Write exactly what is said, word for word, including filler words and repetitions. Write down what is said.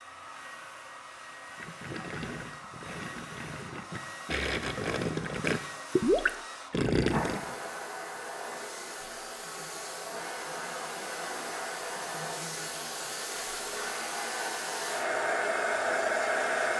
(no speech)